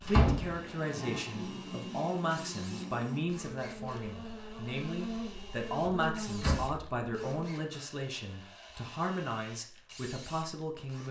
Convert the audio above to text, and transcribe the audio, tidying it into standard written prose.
complete characterization of all maxims by means of that formula, namely, that all maxims ought by their own legislation to harmonize with a possible kingdom